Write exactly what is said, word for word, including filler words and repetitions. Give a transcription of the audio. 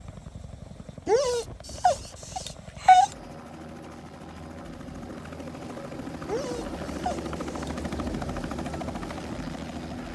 (no speech)